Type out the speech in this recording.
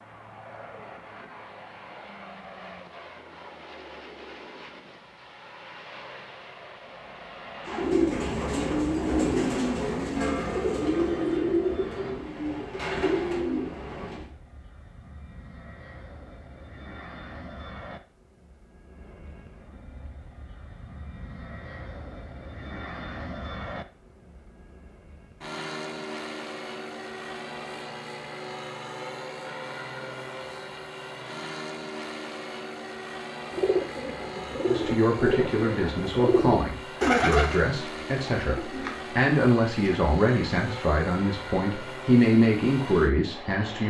To your particular business or calling, your address, etc. And unless he is already satisfied on this point, he may make inquiries as to